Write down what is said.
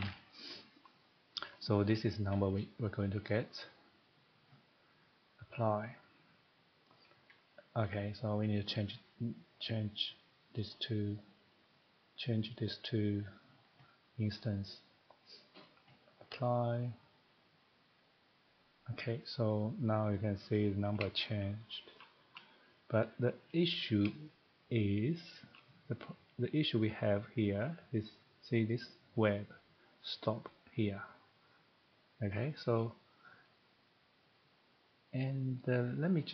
So this is the number we're going to get. Apply. Okay, so we need to change this to instance. Apply. Okay, so now you can see the number changed, but the issue is the issue we have here is, see this web stop here. Okay, so let me